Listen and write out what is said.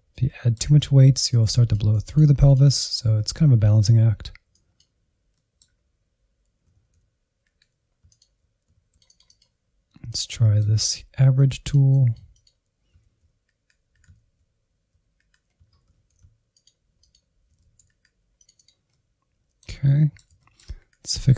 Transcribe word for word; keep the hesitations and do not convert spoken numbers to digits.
If you add too much weights, you'll start to blow through the pelvis, so it's kind of a balancing act. Let's try this average tool. Okay, let's fix